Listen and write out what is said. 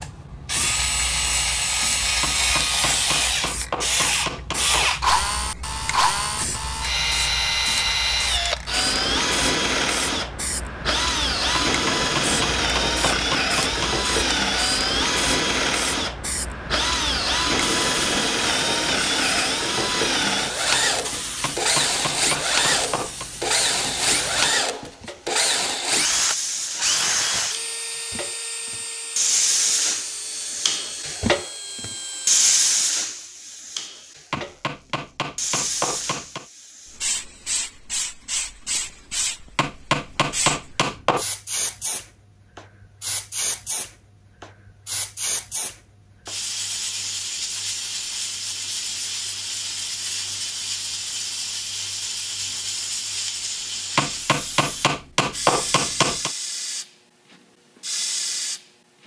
(no speech)